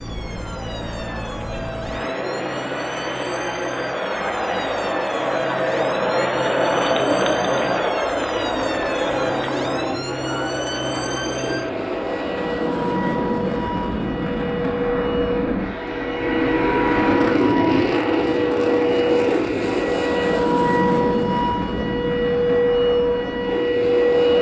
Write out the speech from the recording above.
(no speech)